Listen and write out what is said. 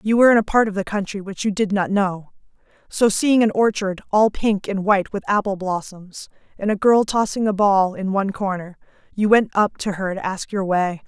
You were in a part of the country which you did not know. So seeing an orchard, all pink and white with apple blossoms, and a girl tossing a ball in one corner, you went up to her to ask your way.